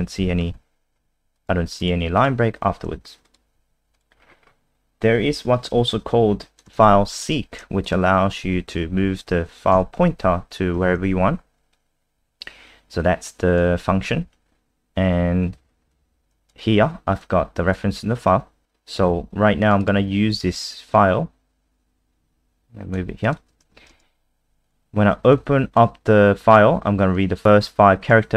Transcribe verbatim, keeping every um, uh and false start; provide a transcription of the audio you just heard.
don't see any I don't see any line break afterwards. There is what's also called file seek, which allows you to move the file pointer to wherever you want. So that's the function, and here I've got the reference in the file. So right now I'm going to use this file. I'll move it here. When I open up the file, I'm going to read the first five characters